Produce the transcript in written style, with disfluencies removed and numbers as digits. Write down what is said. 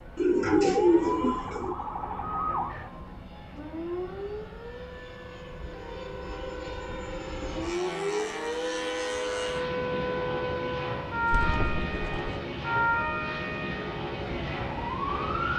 (no speech)